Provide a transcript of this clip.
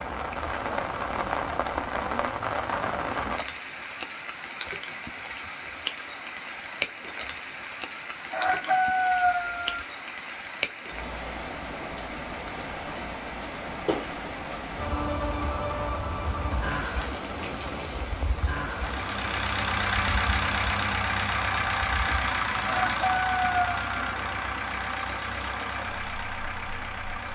(no speech)